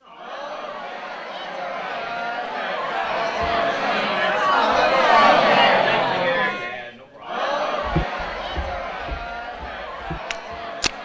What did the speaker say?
(no speech)